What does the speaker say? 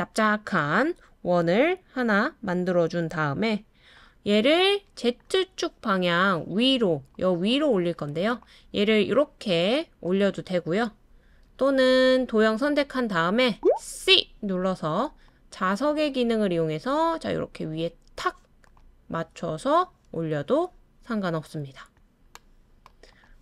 납작한 원을 하나 만들어준 다음에 얘를 Z축 방향 위로, 위로 올릴 건데요. 얘를 이렇게 올려도 되고요. 또는 도형 선택한 다음에 C 눌러서 자석의 기능을 이용해서 자 이렇게 위에 탁 맞춰서 올려도 상관없습니다.